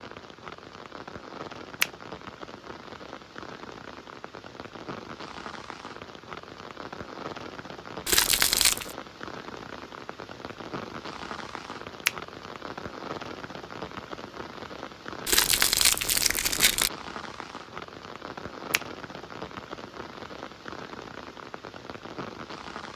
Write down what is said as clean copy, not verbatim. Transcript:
(no speech)